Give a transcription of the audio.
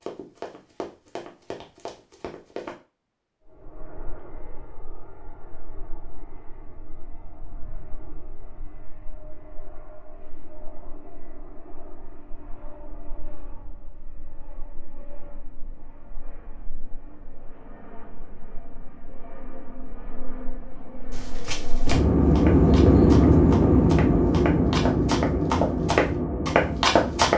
(no speech)